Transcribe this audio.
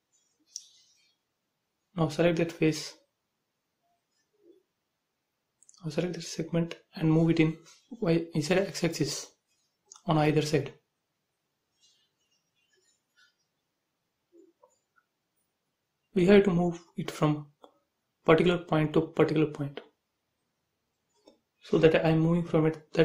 Now select that face. Now select this segment and move it in inside x-axis on either side. We have to move it from particular point to particular point, so that I am moving from it that